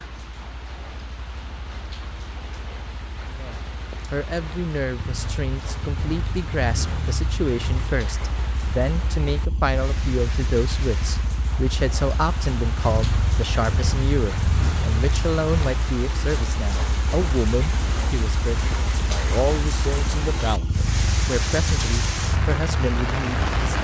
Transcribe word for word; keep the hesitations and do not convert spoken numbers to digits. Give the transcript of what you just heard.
Her every nerve was strained to completely grasp the situation first, then to make a final appeal to those wits which had so often been called "the sharpest in Europe," and which alone might be of service now. "A woman!" he whispered. "By all the saints in the calendar!" Where presently her husband would meet his